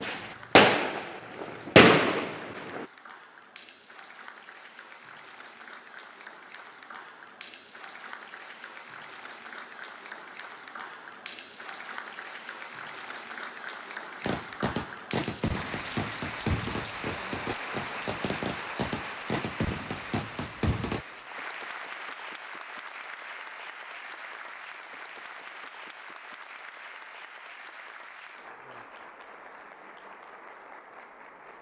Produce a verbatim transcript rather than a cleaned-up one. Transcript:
(no speech)